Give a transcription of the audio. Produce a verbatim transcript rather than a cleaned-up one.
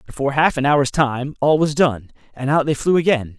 Before half an hour's time, all was done, and out they flew again,